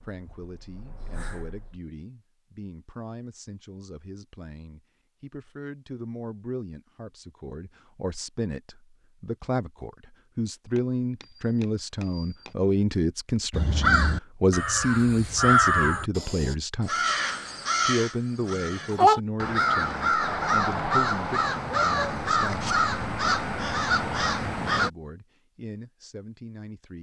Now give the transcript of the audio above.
tranquility and poetic beauty being prime essentials of his playing, he preferred to the more brilliant harpsichord or spinet the clavichord, whose thrilling, tremulous tone, owing to its construction, was exceedingly sensitive to the player's touch. He opened the way for the sonority of tone and imposing diction on the keyboard in 1793.